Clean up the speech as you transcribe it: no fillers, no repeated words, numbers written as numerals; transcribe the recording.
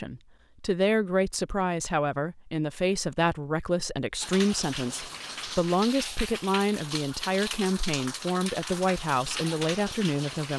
To their great surprise, however, in the face of that reckless and extreme sentence, the longest picket line of the entire campaign formed at the White House in the late afternoon of November